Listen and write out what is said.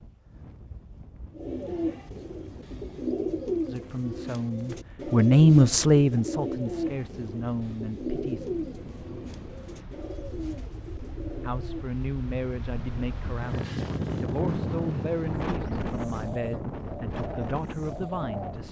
From sown, where name of slave and sultan scarce is known, and pity's house for a new marriage I did make carouse, divorced old Baron Reason from my bed, and took the daughter of the vine to